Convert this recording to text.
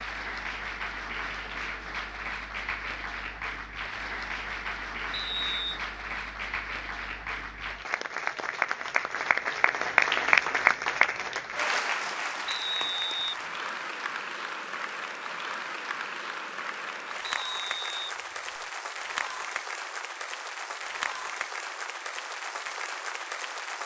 (no speech)